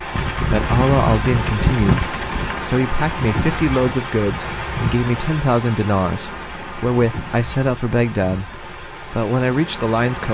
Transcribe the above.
But Ala al-Din continued, so he packed me 50 loads of goods and gave me 10,000 dinars, wherewith I set out for Baghdad. But when I reached the lion's coat,